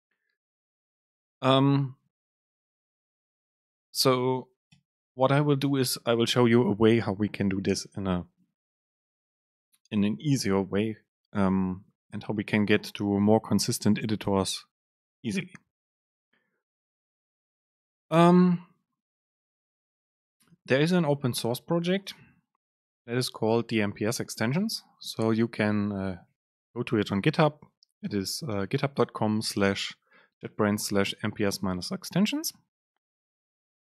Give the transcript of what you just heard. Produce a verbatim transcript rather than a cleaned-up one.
Um, so what I will do is I will show you a way how we can do this in a in an easier way, um, and how we can get to more consistent editors easily. Um, there is an open source project that is called the M P S extensions. So you can uh, go to it on GitHub. It is uh, github dot com slash JetBrains slash M P S minus extensions.